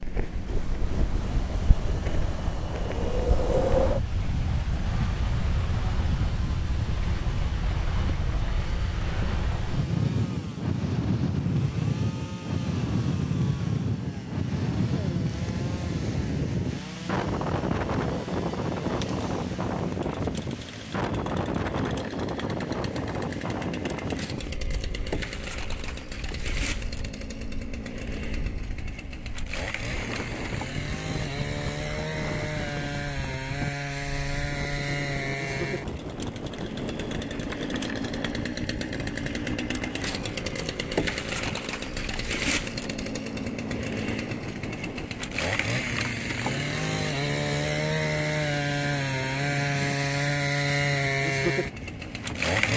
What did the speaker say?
Look at